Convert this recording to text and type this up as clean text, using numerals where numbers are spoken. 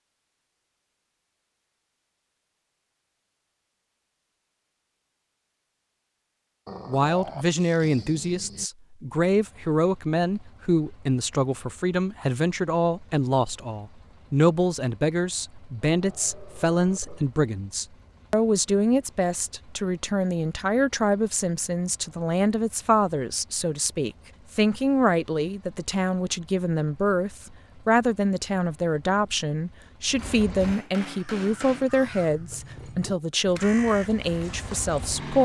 Wild, visionary enthusiasts, grave, heroic men who, in the struggle for freedom, had ventured all and lost all. Nobles and beggars, bandits, felons, and brigands. Pharaoh was doing its best to return the entire tribe of Simpsons to the land of its fathers, so to speak, thinking rightly that the town which had given them birth, rather than the town of their adoption, should feed them and keep a roof over their heads until the children were of an age for self-support.